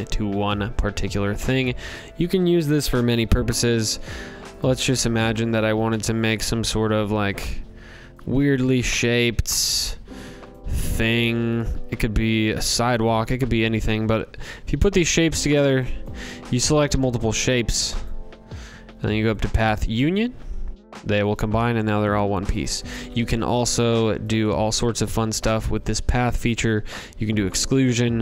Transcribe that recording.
to one particular thing. You can use this for many purposes. Let's just imagine that I wanted to make some sort of like weirdly shaped thing. It could be a sidewalk, it could be anything, but if you put these shapes together, you select multiple shapes, and then you go up to path union. They will combine, and now they're all one piece. You can also do all sorts of fun stuff with this path feature. You can do exclusion.